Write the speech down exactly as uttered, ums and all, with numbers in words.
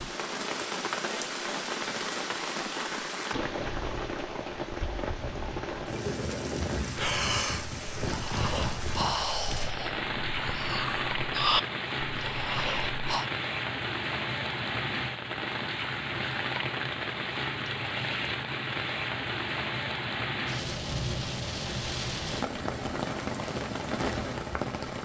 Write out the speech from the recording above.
(no speech)